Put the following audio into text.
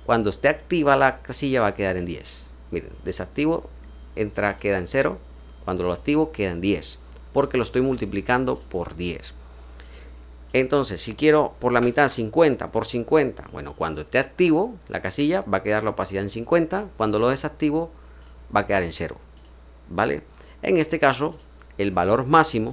Cuando esté activa la casilla va a quedar en 10. Miren, desactivo, queda en 0. Cuando lo activo queda en 10. Porque lo estoy multiplicando por 10. Entonces, si quiero por la mitad 50 por 50, bueno, cuando esté activo la casilla va a quedar la opacidad en 50. Cuando lo desactivo va a quedar en 0. ¿Vale? En este caso, el valor máximo